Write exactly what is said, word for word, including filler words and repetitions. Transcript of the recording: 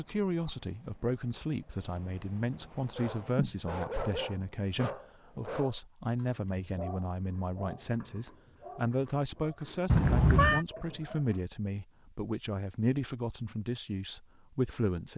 a curiosity of broken sleep that I made immense quantities of verses on that pedestrian occasion. Of course, I never make any when I am in my right senses, and that I spoke a certain language once pretty familiar to me, but which I have nearly forgotten from disuse, with fluency.